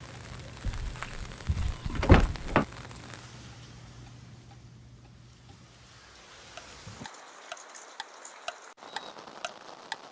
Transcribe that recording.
(no speech)